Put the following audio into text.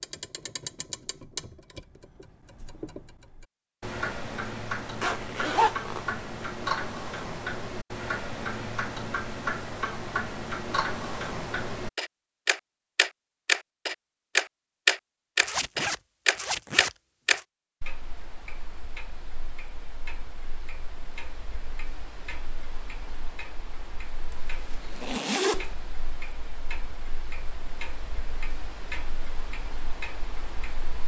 (no speech)